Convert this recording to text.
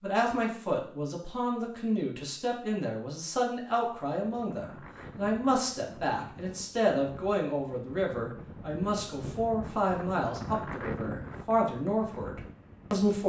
But as my foot was upon the canoe to step in there was a sudden outcry among them, and I must step back, and instead of going over the river, I must go 4 or 5 miles up the river, farther northward.